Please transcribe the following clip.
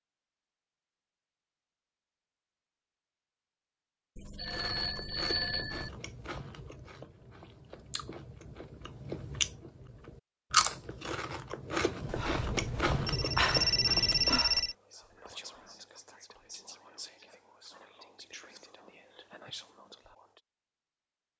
(no speech)